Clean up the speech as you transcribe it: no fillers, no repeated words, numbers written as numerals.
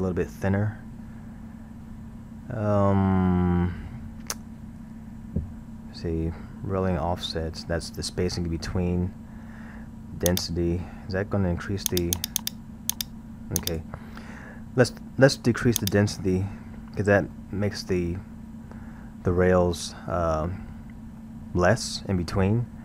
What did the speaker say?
a little bit thinner. See, rolling offsets, that's the spacing between. Density, is that going to increase the, okay, let's decrease the density, because that makes the rails less in between.